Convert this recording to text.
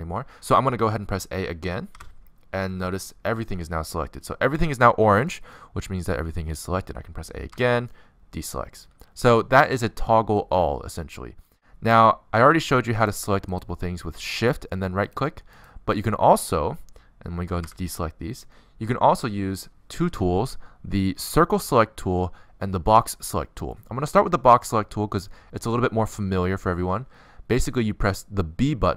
anymore. So I'm going to go ahead and press A again. And notice everything is now selected. So everything is now orange, which means that everything is selected. I can press A again, deselects. So that is a toggle all, essentially. Now, I already showed you how to select multiple things with Shift and then right click, but you can also, and we go and deselect these, you can also use two tools, the circle select tool and the box select tool. I'm going to start with the box select tool because it's a little bit more familiar for everyone. Basically, you press the B button